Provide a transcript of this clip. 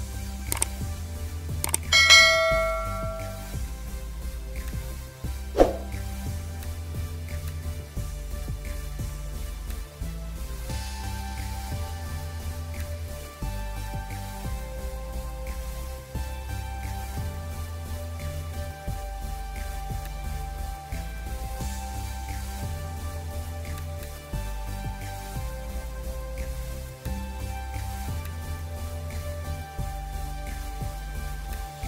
(no speech)